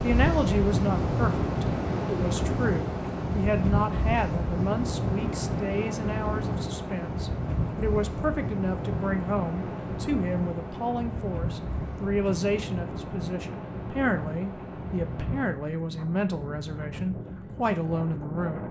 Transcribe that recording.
The analogy was not perfect. It was true. He had not had the months, weeks, days, and hours of suspense, but it was perfect enough to bring home to him with appalling force the realization of his position. He apparently was a mental reservation, quite alone in the room.